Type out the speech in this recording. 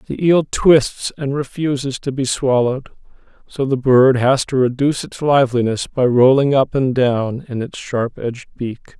The eel twists and refuses to be swallowed, so the bird has to reduce its liveliness by rolling up and down in its sharp-edged beak.